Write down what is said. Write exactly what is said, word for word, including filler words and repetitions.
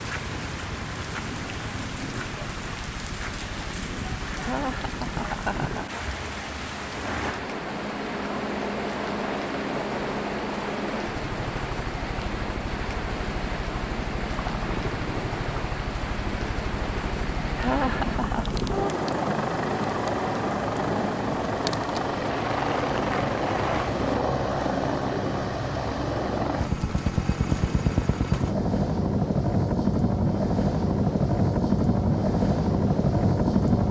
(no speech)